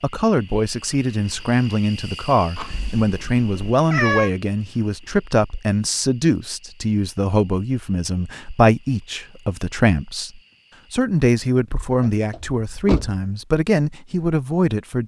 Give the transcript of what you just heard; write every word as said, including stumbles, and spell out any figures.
A colored boy succeeded in scrambling into the car, and when the train was well underway again, he was tripped up and seduced, to use the hobo euphemism, by each of the tramps. Certain days he would perform the act two or three times, but again he would avoid it for